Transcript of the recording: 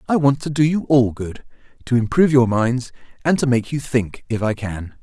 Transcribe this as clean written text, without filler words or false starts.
I want to do you all good, to improve your minds, and to make you think if I can.